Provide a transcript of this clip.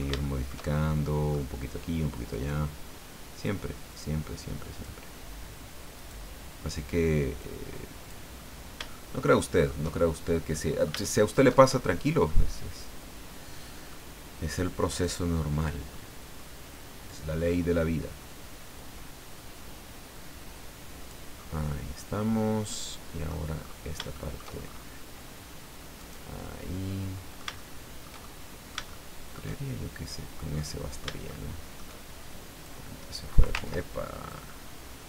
ir modificando un poquito aquí, un poquito allá, siempre. Así que no crea usted que si a usted le pasa, tranquilo, es el proceso normal, es la ley de la vida. Ahí estamos, y ahora esta parte, ahí, creería yo que con ese bastaría, ¿no? Se fue con epa.